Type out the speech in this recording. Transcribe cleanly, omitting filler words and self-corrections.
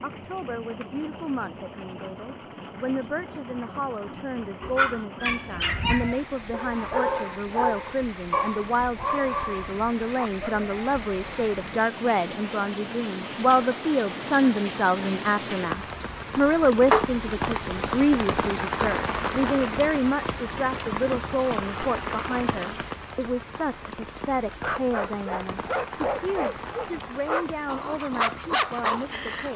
October was a beautiful month at Green Gables. When the birches in the hollow turned as gold in the sunshine, and the maples behind the orchard were royal crimson, and the wild cherry trees along the lane put on the loveliest shade of dark red and bronzy green, while the fields sunned themselves in aftermaths, Marilla whisked into the kitchen, grievously disturbed, leaving a very much distracted little soul on the porch behind her. It was such a pathetic tale, Diana. The tears just rained down over my cheeks while I mixed the cake.